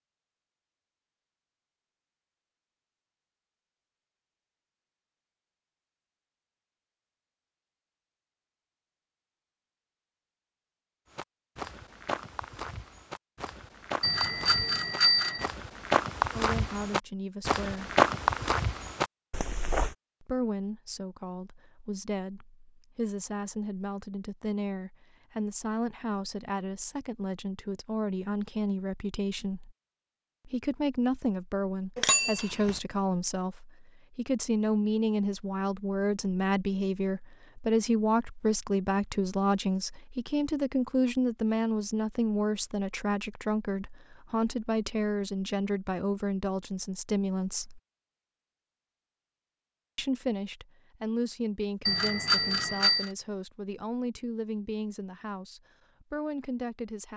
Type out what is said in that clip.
Away out of Geneva Square. Berwin, so-called, was dead. His assassin had melted into thin air, and the silent house had added a second legend to its already uncanny reputation. He could make nothing of Berwin, as he chose to call himself. He could see no meaning in his wild words and mad behavior, but as he walked briskly back to his lodgings, he came to the conclusion that the man was nothing worse than a tragic drunkard, haunted by terrors engendered by overindulgence in stimulants. Finished, and Lucien being convinced that himself and his host were the only two living beings in the house, Berwin conducted his